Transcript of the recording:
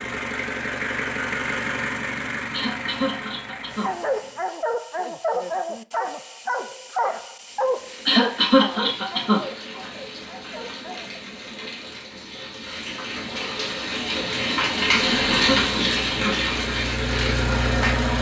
(no speech)